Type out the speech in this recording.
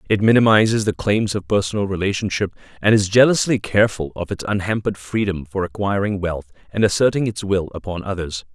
It minimizes the claims of personal relationship and is jealously careful of its unhampered freedom for acquiring wealth and asserting its will upon others.